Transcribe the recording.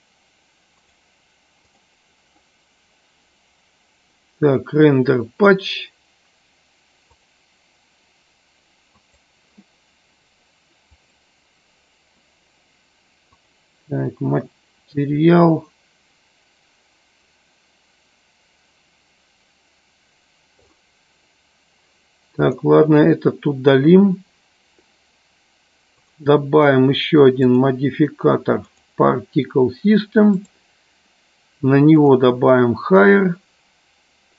Так, рендер патч. Так, материал. Так, ладно, этот удалим. Добавим еще один модификатор Particle System. На него добавим Higher.